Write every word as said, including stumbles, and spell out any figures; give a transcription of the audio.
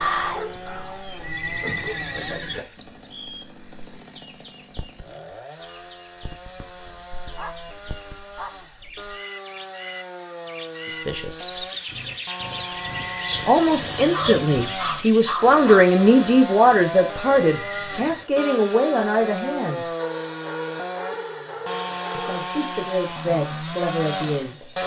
Suspicious. Almost instantly, he was floundering in knee-deep waters that parted, cascading away on either hand. I shall shoot the great red, clever as he is.